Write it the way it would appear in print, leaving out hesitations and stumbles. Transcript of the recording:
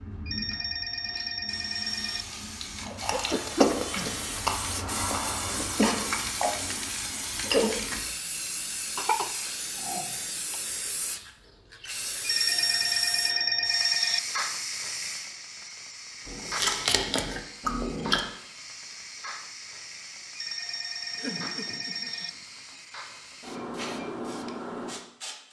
(no speech)